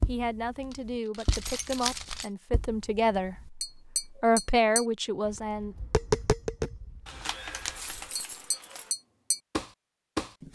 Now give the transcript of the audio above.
He had nothing to do but to pick them up and fit them together, or a pair, which it was, and